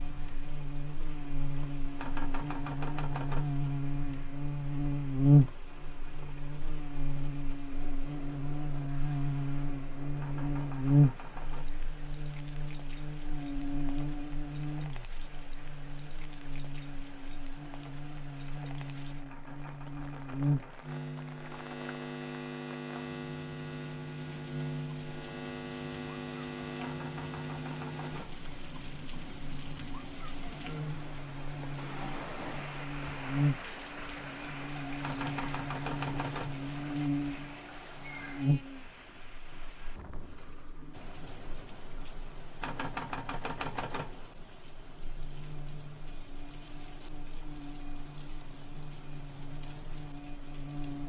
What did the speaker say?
(no speech)